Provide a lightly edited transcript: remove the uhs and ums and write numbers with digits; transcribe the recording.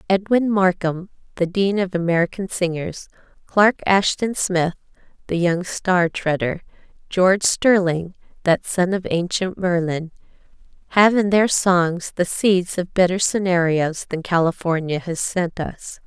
Edwin Markham, the Dean of American Singers, Clark Ashton Smith, the young star treader, George Sterling, that son of ancient Merlin, have in their songs the seeds of better scenarios than California has sent us.